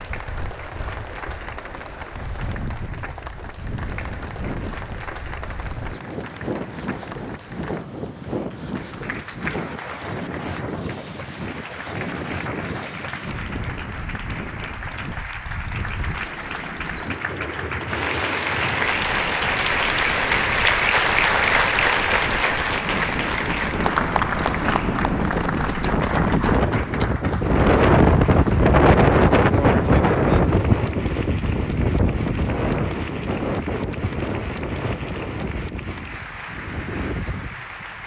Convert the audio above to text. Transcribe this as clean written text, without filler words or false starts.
(no speech)